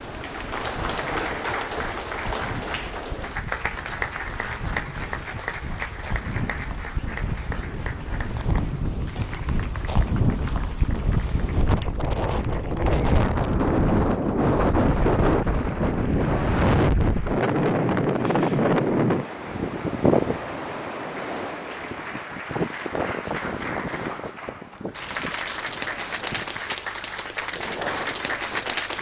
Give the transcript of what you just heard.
(no speech)